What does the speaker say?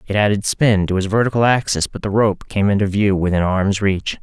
It added spin to his vertical axis, but the rope came into view within arm's reach.